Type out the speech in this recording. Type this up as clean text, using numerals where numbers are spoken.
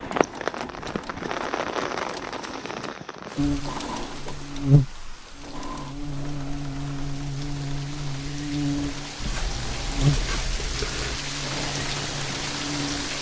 (no speech)